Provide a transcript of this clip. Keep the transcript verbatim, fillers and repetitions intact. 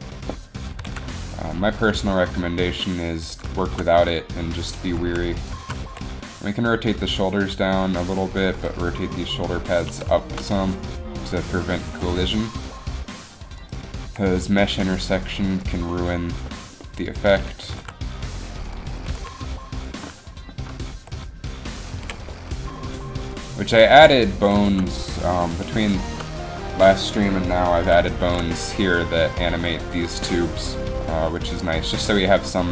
Uh, my personal recommendation is work without it and just be weary. We can rotate the shoulders down a little bit, but rotate these shoulder pads up some to prevent collision, because mesh intersection can ruin the effect. Which I added bones um, between last stream and now. I've added bones here that animate these tubes, uh, which is nice, just so we have some